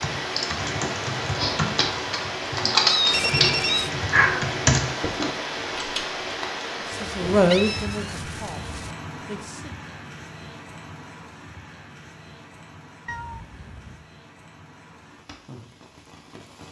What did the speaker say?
Road and there's a top. Big city.